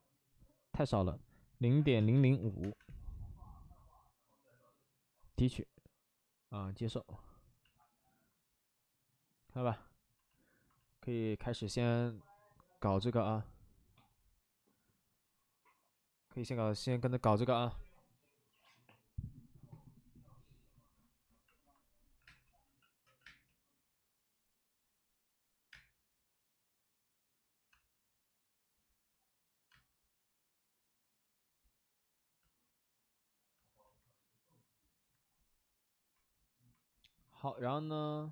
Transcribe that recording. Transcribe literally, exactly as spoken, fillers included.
太少了 零点零零五， 提取啊，接受，看吧，可以开始先搞这个啊，可以先搞，先跟着搞这个啊。 好，然后呢，